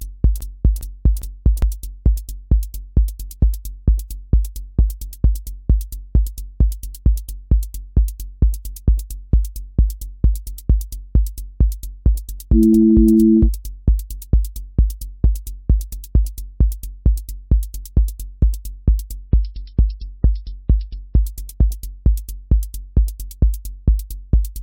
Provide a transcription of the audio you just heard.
(no speech)